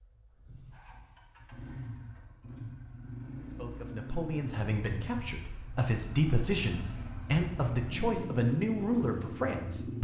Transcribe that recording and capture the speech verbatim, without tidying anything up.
Spoke of Napoleon's having been captured, of his deposition, and of the choice of a new ruler for France.